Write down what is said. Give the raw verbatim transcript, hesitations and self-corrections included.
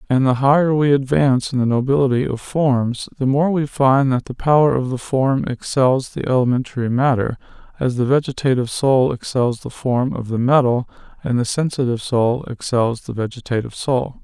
And the higher we advance in the nobility of forms, the more we find that the power of the form excels the elementary matter, as the vegetative soul excels the form of the metal, and the sensitive soul excels the vegetative soul.